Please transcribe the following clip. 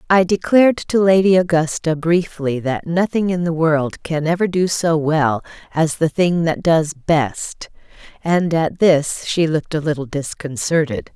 I declared to Lady Augusta briefly that nothing in the world can ever do so well as the thing that does best, and at this she looked a little disconcerted.